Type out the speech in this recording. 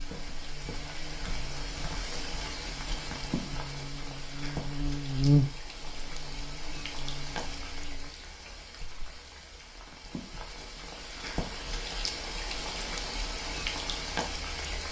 (no speech)